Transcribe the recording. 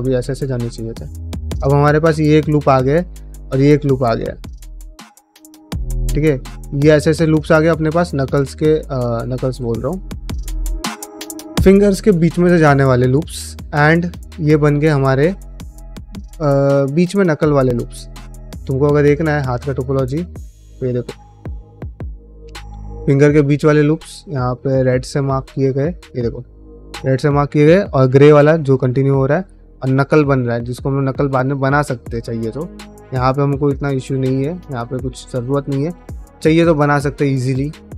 अभी ऐसे जानी चाहिए थे। अब हमारे पास ये एक लूप आ गया और ये एक लूप आ गया, ठीक है। ये ऐसे लूप्स आ गए अपने पास, नकल्स बोल रहा हूँ, फिंगर्स के बीच में से जाने वाले लूप्स, एंड ये बन गए हमारे बीच में नकल वाले लूप्स। तुमको अगर देखना है हाथ का टोपोलॉजी तो ये देखो, फिंगर के बीच वाले लूप्स यहाँ पे रेड से मार्क किए गए, ये देखो रेड से मार्क किए गए, और ग्रे वाला जो कंटिन्यू हो रहा है, और नकल बन रहा है जिसको हम नकल बाद में बना सकते चाहिए तो। यहाँ पे हमको इतना इश्यू नहीं है, यहाँ पे कुछ ज़रूरत नहीं है, चाहिए तो बना सकते इजीली।